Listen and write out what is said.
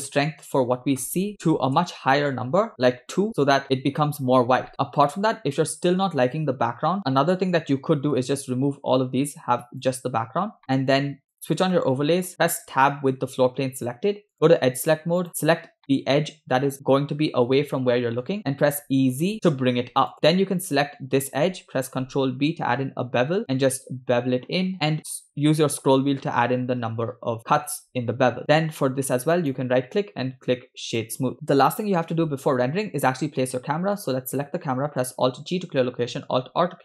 strength for what we see to a much higher number, like 2, so that it becomes more white. Apart from that, if you're still not liking the background, another thing that you could do is just remove all of these, have just the background, and then switch on your overlays, press tab with the floor plane selected, go to edge select mode, select the edge that is going to be away from where you're looking, and press EZ to bring it up. Then you can select this edge, press Ctrl B to add in a bevel, and just bevel it in, and use your scroll wheel to add in the number of cuts in the bevel. Then for this as well, you can right click and click Shade Smooth. The last thing you have to do before rendering is actually place your camera. So let's select the camera, press Alt G to clear location, Alt R to